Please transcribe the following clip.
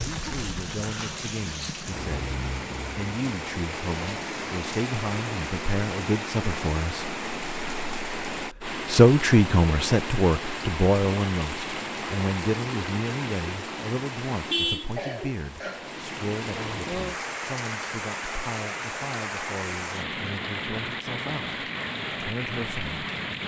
These 3 will go amidst the games, he said, and you, true Homer, will stay behind and prepare a good supper for us." So Tree Comber set to work to broil and roast, and when dinner was nearly ready, a little dwarf with a pointed beard strolled up behind him. "Well, someone's forgot to pile up the fire before we went, and it has burnt itself out. Turn it her some more."